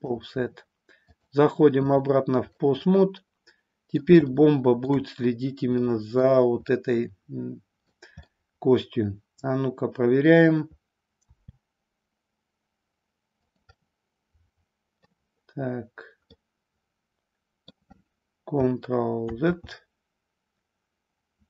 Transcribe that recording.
PostSet. Заходим обратно в PostMod. Теперь бомба будет следить именно за вот этой костью. А ну-ка проверяем. Так. Ctrl-Z.